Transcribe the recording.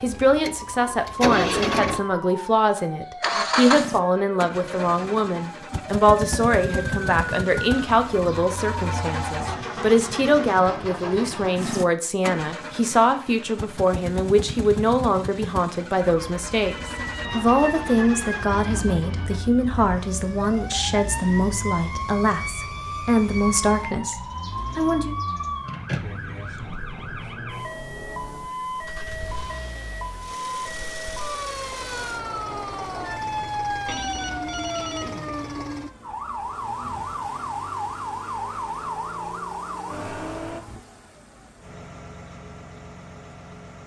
His brilliant success at Florence had some ugly flaws in it. He had fallen in love with the wrong woman, and Baldassare had come back under incalculable circumstances. But as Tito galloped with a loose rein towards Siena, he saw a future before him in which he would no longer be haunted by those mistakes. Of all the things that God has made, the human heart is the one which sheds the most light, alas, and the most darkness. I wonder...